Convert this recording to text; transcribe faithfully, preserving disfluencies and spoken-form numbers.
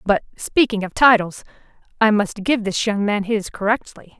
But speaking of titles, I must give this young man his correctly.